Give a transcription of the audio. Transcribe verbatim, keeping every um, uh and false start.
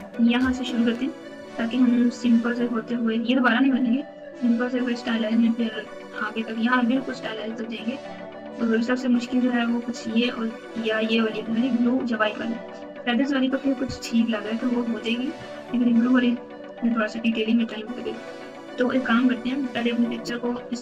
यहाँ से शुरू करते हैं ताकि हम सिंपल से होते हुए, ये दोबारा नहीं बनेंगे, सिंपल से हुए स्टाइलाइज में फिर आगे तक यहाँ बिल्कुल स्टाइलाइज तक जाएंगे। और सबसे मुश्किल जो है वो कुछ ये और या ये वाली है ब्लू या वाइट वाली, फेदर्स वाली तो फिर कुछ ठीक लग रहा है तो वो हो जाएगी, लेकिन ब्लू वाली में थोड़ा सा डिटेलिंग में टाइम लगेगा। तो एक काम करते हैं, पहले अपनी पिक्चर को इस